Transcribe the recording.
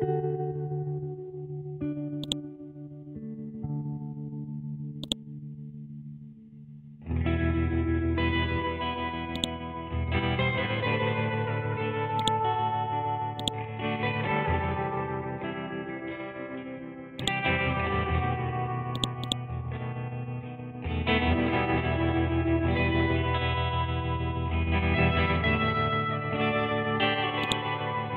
(no speech)